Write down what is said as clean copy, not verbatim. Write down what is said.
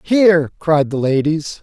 "Here!" cried the ladies.